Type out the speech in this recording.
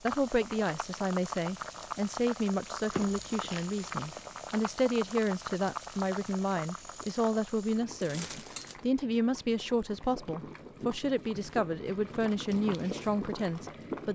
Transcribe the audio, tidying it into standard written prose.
That will break the ice, as I may say, and save me much circumlocution and reasoning; and a steady adherence to that my written line is all that will be necessary. The interview must be as short as possible; for should it be discovered, it would furnish a new and strong pretence for the